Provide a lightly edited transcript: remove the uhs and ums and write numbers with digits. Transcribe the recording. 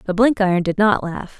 The Blink Iron did not laugh.